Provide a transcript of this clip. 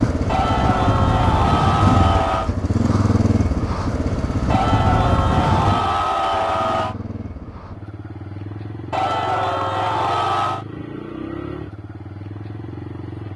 (no speech)